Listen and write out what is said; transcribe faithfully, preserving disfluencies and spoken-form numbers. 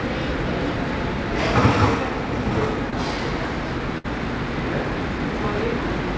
(no speech)